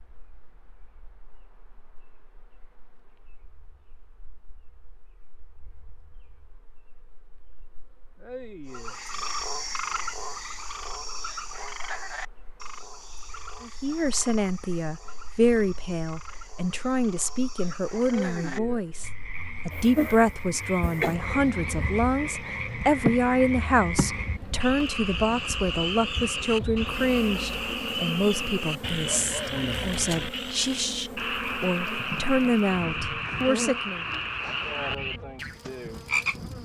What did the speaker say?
Hey! Here, Salanthea, very pale, and trying to speak in her ordinary voice. A deep breath was drawn by hundreds of lungs. Every eye in the house turned to the box where the luckless children cringed, and most people hissed, or said, "Shh," or "Turn them out," or sickening.